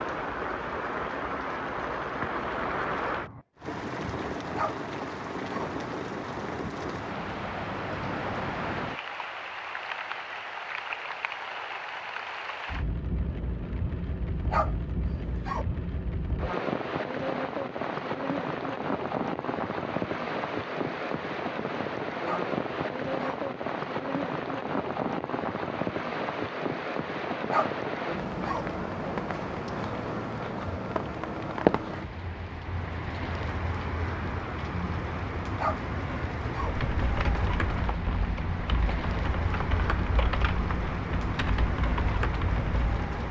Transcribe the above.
(no speech)